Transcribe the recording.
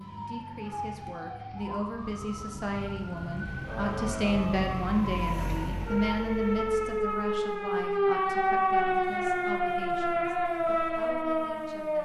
decrease his work. The overbusy society woman ought to stay in bed one day in the week. The man in the midst of the rush of life ought to cut down his obligations.